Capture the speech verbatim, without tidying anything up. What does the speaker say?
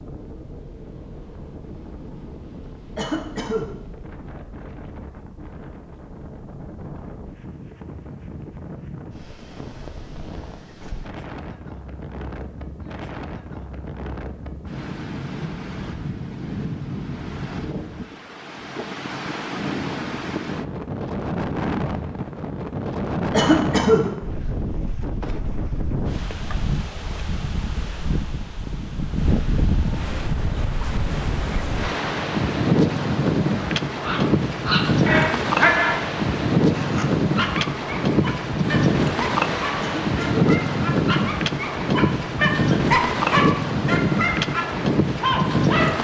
(no speech)